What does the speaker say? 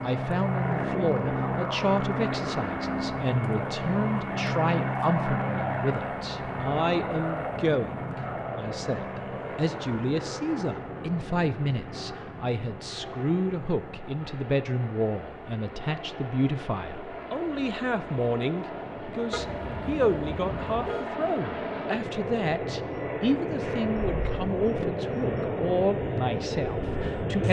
I found on the floor a chart of exercises and returned triumphantly with it. "I am going," I said, "as Julius Caesar." In 5 minutes, I had screwed a hook into the bedroom wall and attached the beautifier. Only half mourning, because he only got half the throne. After that, either the thing would come off its hook or myself to